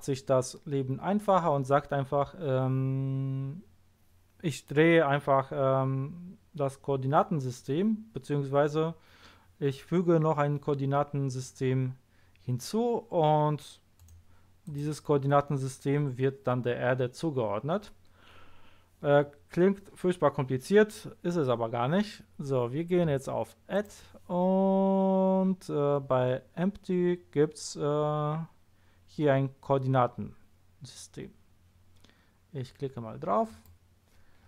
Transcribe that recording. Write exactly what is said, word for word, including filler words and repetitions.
sich das Leben einfacher und sagt einfach, ähm, ich drehe einfach ähm, das Koordinatensystem, beziehungsweise ich füge noch ein Koordinatensystem hinzu und dieses Koordinatensystem wird dann der Erde zugeordnet. Äh, klingt furchtbar kompliziert, ist es aber gar nicht. So, wir gehen jetzt auf Add und äh, bei Empty gibt es äh, hier ein Koordinatensystem. Ich klicke mal drauf.